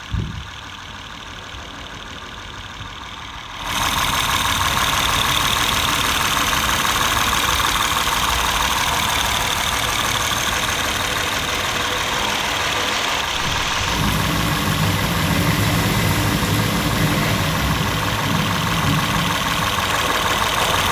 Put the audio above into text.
(no speech)